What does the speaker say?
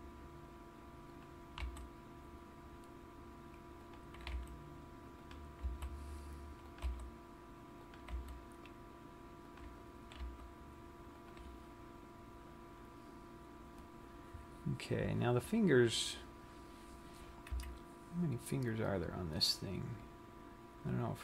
Okay, now the fingers, how many fingers are there on this thing? I don't know,